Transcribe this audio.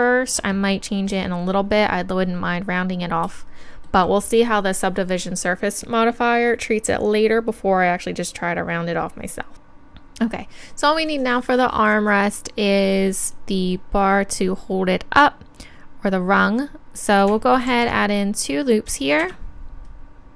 first. I might change it in a little bit. I wouldn't mind rounding it off, but we'll see how the subdivision surface modifier treats it later before I actually just try to round it off myself. Okay, so all we need now for the armrest is the bar to hold it up, or the rung. So we'll go ahead, add in 2 loops here.